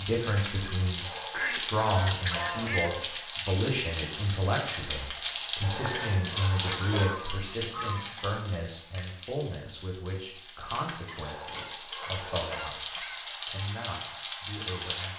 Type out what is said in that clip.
difference between strong and feeble volition is intellectual, consisting in the degree of persistent firmness and fullness with which consequences of thought cannot be overacted.